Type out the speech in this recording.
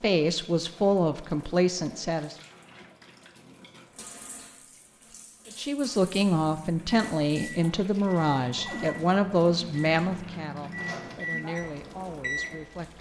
face was full of complacent satisfaction. She was looking off intently into the mirage at one of those mammoth cattle that are nearly always reflected.